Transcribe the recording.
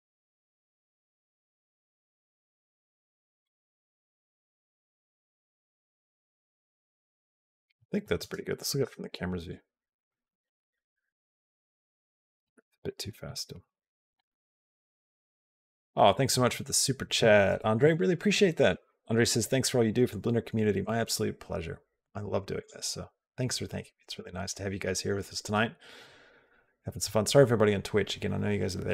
I think that's pretty good. Let's look at it from the camera's view. A bit too fast still. Oh, thanks so much for the super chat, Andre. Really appreciate that. Andre says, thanks for all you do for the Blender community. My absolute pleasure. I love doing this. So thanks for thanking me. It's really nice to have you guys here with us tonight. Having some fun. Sorry for everybody on Twitch. Again, I know you guys are there.